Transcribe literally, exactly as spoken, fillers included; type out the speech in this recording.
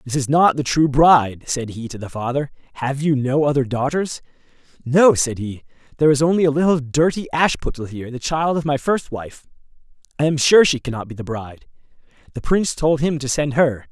"This is not the true bride," said he to the father. "Have you no other daughters?" "No," said he. "There is only a little dirty Ashputtel here, the child of my first wife. I am sure she cannot be the bride." The prince told him to send her.